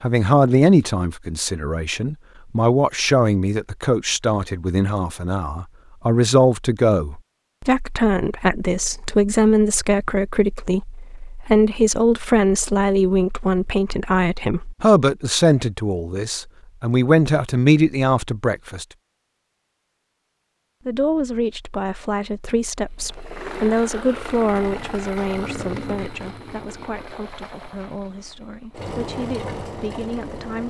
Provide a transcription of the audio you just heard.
Having hardly any time for consideration, my watch showing me that the coach started within half an hour, I resolved to go. Jack turned at this to examine the Scarecrow critically, and his old friend slyly winked one painted eye at him. Herbert assented to all this, and we went out immediately after breakfast. The door was reached by a flight of 3 steps, and there was a good floor on which was arranged some furniture that was quite comfortable for all his story, which he did, beginning at the time